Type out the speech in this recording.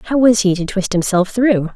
How was he to twist himself through?